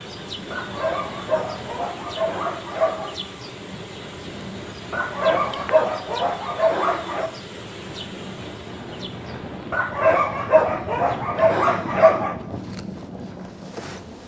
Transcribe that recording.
(no speech)